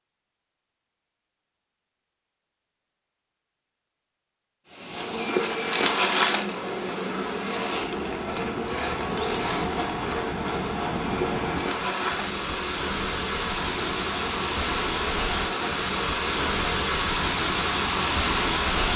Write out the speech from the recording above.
(no speech)